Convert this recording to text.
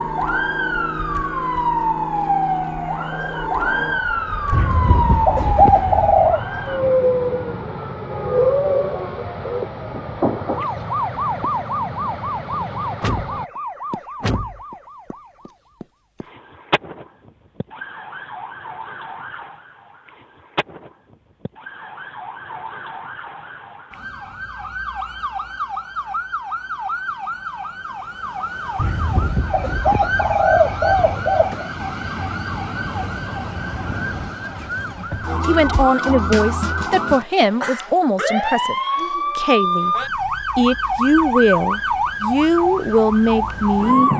He went on in a voice that for him was almost impressive. "Kaylee, if you will make me